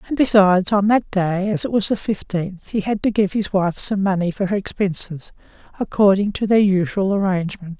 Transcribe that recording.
And besides, on that day, as it was the 15th, he had to give his wife some money for her expenses, according to their usual arrangement.